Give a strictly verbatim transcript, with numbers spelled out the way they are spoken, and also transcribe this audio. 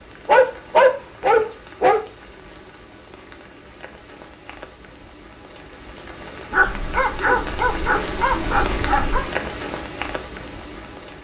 (no speech)